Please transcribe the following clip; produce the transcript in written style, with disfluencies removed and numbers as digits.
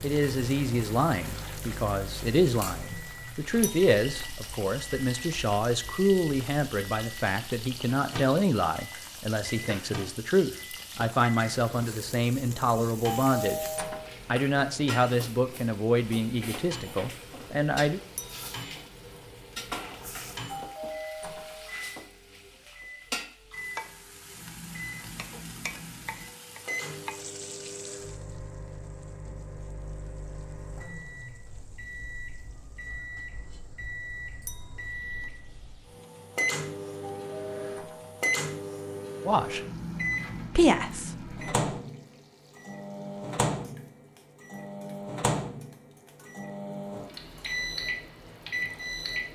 it is as easy as lying, because it is lying. The truth is, of course, that Mr. Shaw is cruelly hampered by the fact that he cannot tell any lie unless he thinks it is the truth. I find myself under the same intolerable bondage. I do not see how this book can avoid being egotistical, and wash. P.S.